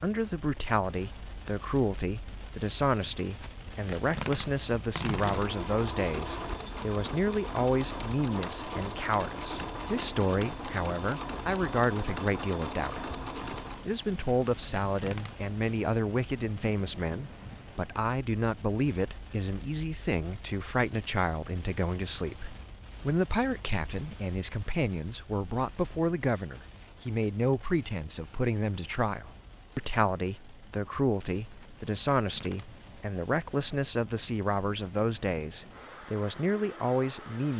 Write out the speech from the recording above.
Under the brutality, the cruelty, the dishonesty, and the recklessness of the sea robbers of those days, there was nearly always meanness and cowardice. This story, however, I regard with a great deal of doubt. It has been told of Saladin and many other wicked and famous men, but I do not believe it is an easy thing to frighten a child into going to sleep. When the pirate captain and his companions were brought before the governor, he made no pretense of putting them to trial. The brutality, the cruelty, the dishonesty, and the recklessness of the sea robbers of those days, there was nearly always meanness.